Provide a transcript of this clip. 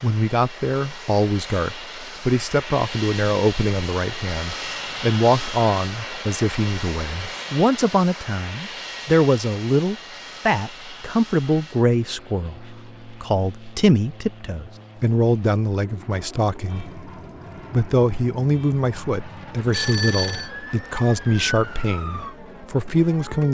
When we got there, all was dark, but he stepped off into a narrow opening on the right hand and walked on as if he knew the way. Once upon a time, there was a little, fat, comfortable gray squirrel called Timmy Tiptoes, and rolled down the leg of my stocking. But though he only moved my foot ever so little, it caused me sharp pain, for feeling was coming